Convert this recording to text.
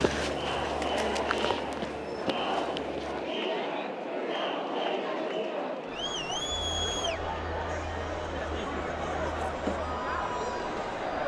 (no speech)